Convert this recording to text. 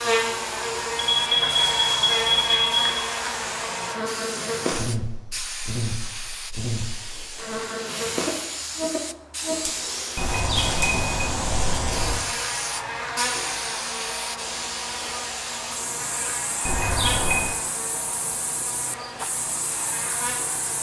(no speech)